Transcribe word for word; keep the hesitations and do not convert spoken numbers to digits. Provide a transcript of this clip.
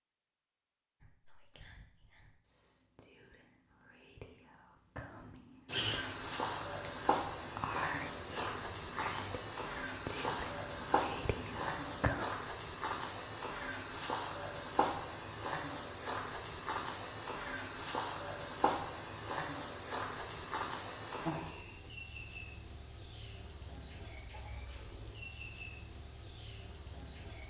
Student radio coming. Are you ready? Student radio coming.